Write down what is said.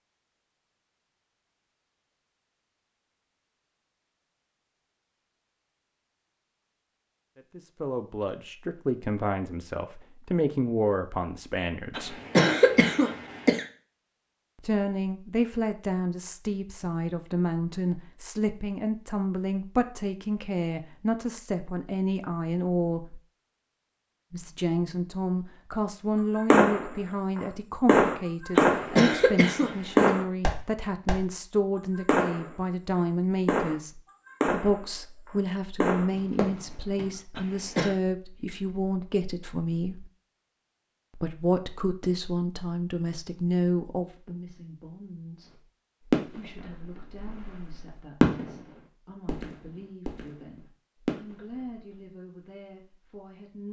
that this fellow blood strictly confines himself to making war upon the Spaniards. Turning, they fled down the steep side of the mountain, slipping and tumbling, but taking care not to step on any iron ore. Mr. Jenks and Tom cast one longing look behind at the complicated and expensive machinery that had been installed in the cave by the diamond makers. The box will have to remain in its place undisturbed if you won't get it for me. But what could this one-time domestic know of the missing bonds? You should have looked down when you said that, miss. I might have believed you then. I'm glad you live over there, for I had